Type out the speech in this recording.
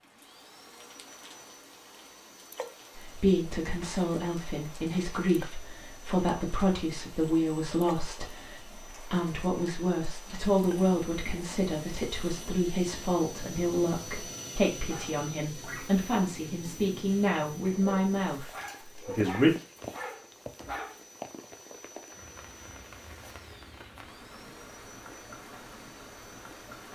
B. To console Elphin in his grief, for that the produce of the weir was lost, and, what was worse, that all the world would consider that it was through his fault and ill luck. Take pity on him, and fancy him speaking now with my mouth. It is written.